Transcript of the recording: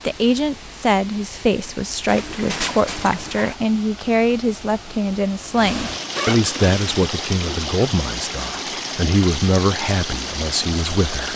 The agent said his face was striped with court plaster, and he carried his left hand in a sling. At least that is what the king of the gold mines thought, and he was never happy unless he was with her.